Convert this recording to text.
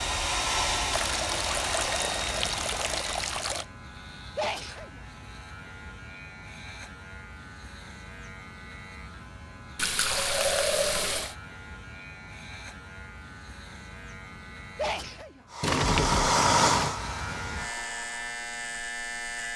(no speech)